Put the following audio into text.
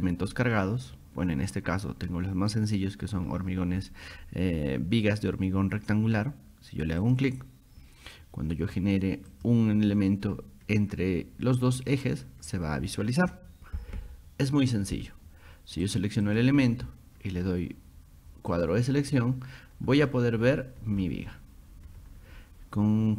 elementos cargados. Bueno, en este caso tengo los más sencillos, que son hormigones, vigas de hormigón rectangular. Si yo le hago un clic, cuando yo genere un elemento entre los dos ejes, se va a visualizar. Es muy sencillo. Si yo selecciono el elemento y le doy cuadro de selección, voy a poder ver mi viga. Con